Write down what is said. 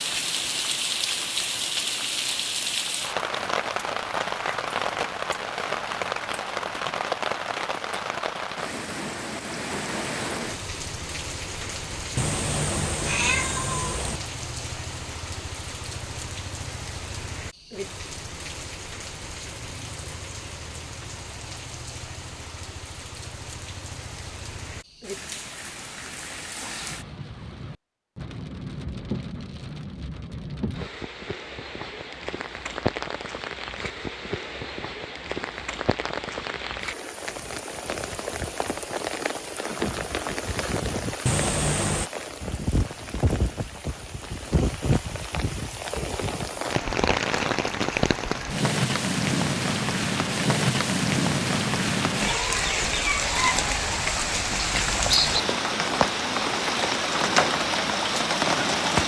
(no speech)